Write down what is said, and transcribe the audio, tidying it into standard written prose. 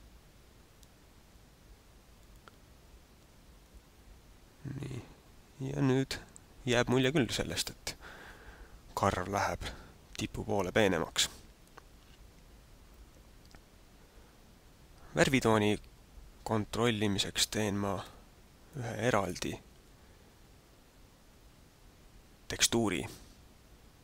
Nii. Ja nüüd jääb mulje küll sellest, et karv läheb tipu poole peenemaks. Värvitooni kontrollimiseks teen ma ühe eraldi tekstuuri.